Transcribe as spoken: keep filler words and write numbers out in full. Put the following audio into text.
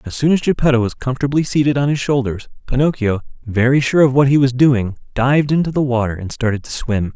As soon as Geppetto was comfortably seated on his shoulders, Pinocchio, very sure of what he was doing, dived into the water and started to swim.